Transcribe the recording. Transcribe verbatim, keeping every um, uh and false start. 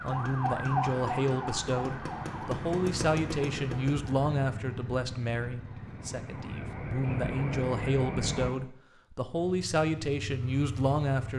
on whom the angel hail bestowed, the holy salutation used long after to blessed Mary, second Eve, on whom the angel hail bestowed, the holy salutation used long after